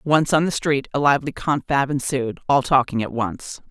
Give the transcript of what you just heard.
Once on the street, a lively confab ensued, all talking at once.